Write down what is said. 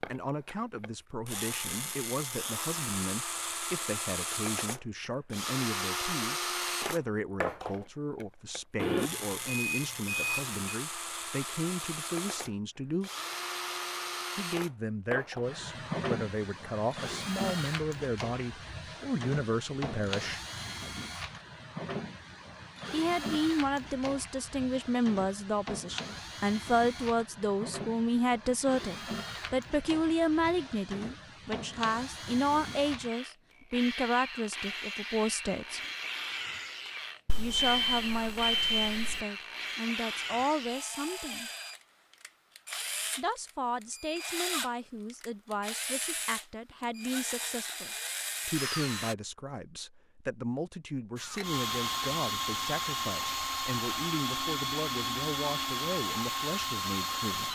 and on account of this prohibition it was that the husbandmen, if they had occasion to sharpen any of their tools, whether it were the coulter or the spade or any instrument of husbandry, they came to the Philistines to do. He gave them their choice, whether they would cut off a small member of their body or universally perish. He had been one of the most distinguished members of the opposition, and felt towards those whom he had deserted that peculiar malignity which has, in all ages, been characteristic of apostates. You shall have my white hair instead, and that's always something. Thus far, the statesman by whose advice this is acted had been successful. To the king by the scribes, that the multitude were sinning against God as they sacrificed, and were eating before the blood was well washed away, and the flesh was made clean.